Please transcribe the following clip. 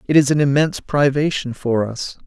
It is an immense privation for us.